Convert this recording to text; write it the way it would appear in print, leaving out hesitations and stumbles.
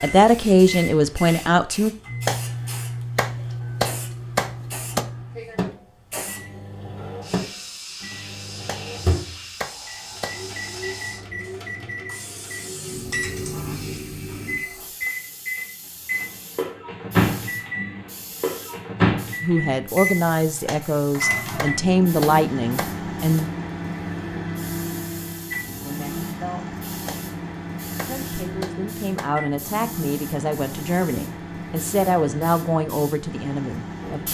At that occasion, it was pointed out to who had organized the echoes and tamed the lightning, and French papers then came out and attacked me because I went to Germany and said I was now going over to the enemy.